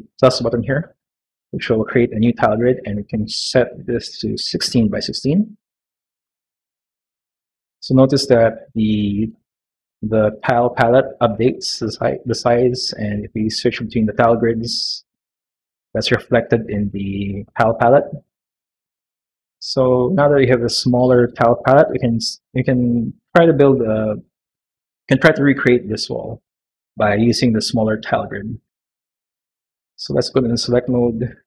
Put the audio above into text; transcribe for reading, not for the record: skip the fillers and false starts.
plus button here, which will create a new tile grid, and we can set this to 16 by 16. So notice that the tile palette updates the size, and if we switch between the tile grids, that's reflected in the tile palette. So now that we have a smaller tile palette, we can try to build to recreate this wall by using the smaller tile grid. So let's go to the select mode,